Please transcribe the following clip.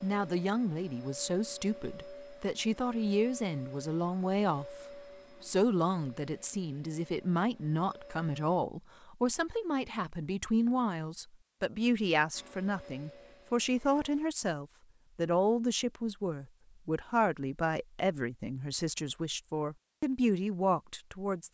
Now the young lady was so stupid that she thought a year's end was a long way off, so long that it seemed as if it might not come at all, or something might happen between whiles. But Beauty asked for nothing, for she thought in herself that all the ship was worth would hardly buy everything her sisters wished for. And Beauty walked towards